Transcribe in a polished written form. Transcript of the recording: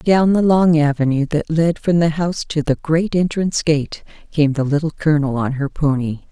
Down the long avenue that led from the house to the great entrance gate came the Little Colonel on her pony.